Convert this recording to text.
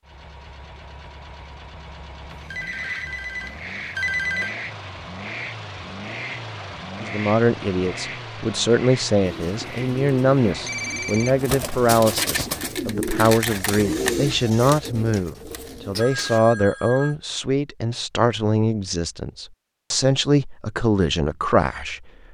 The modern idiots would certainly say it is a mere numbness or negative paralysis of the powers of greed. They should not move till they saw their own sweet and startling existence. Essentially a collision, a crash,